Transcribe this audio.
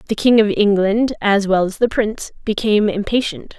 The King of England, as well as the prince, became impatient.